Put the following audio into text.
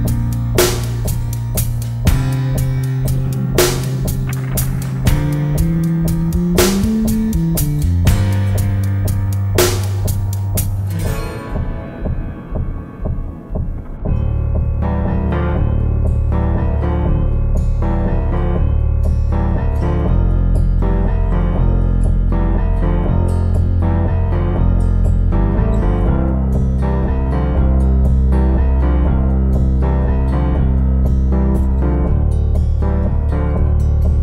(no speech)